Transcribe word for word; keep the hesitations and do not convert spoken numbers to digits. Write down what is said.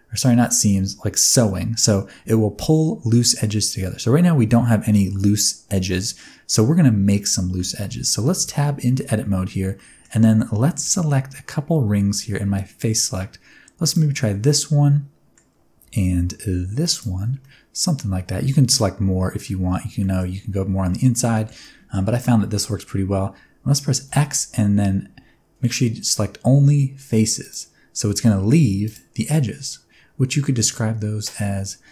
or sorry, not seams, like sewing. So it will pull loose edges together. So right now we don't have any loose edges. So we're gonna make some loose edges. So let's tab into edit mode here, and then let's select a couple rings here in my face select. Let's maybe try this one and this one, something like that. You can select more if you want. You know, you can go more on the inside, um, but I found that this works pretty well. Let's press X and then make sure you select only faces. So it's gonna leave the edges, which you could describe those as